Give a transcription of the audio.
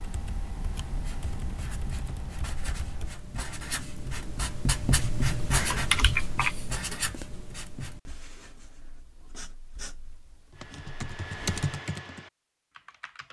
(no speech)